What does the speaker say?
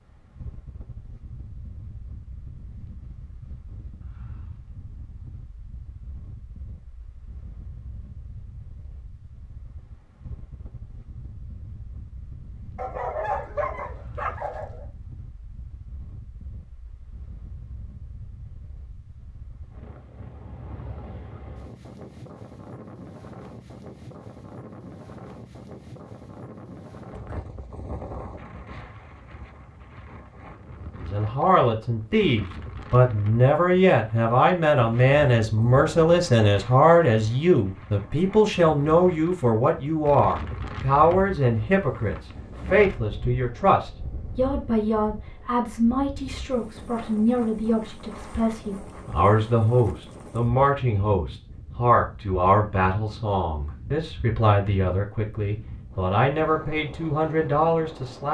And harlots and thieves, but never yet have I met a man as merciless and as hard as you. The people shall know you for what you are, cowards and hypocrites, faithless to your trust. Yard by yard, Ab's mighty strokes brought him nearer the object of his pursuit. Ours the host, the marching host. Hark to our battle song. This, replied the other quickly, but I never paid $200 to Slack.